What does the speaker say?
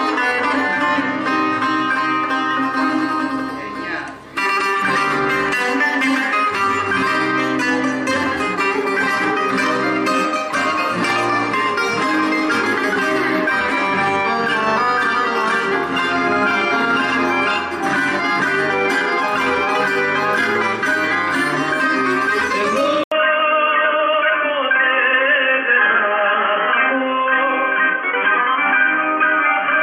(no speech)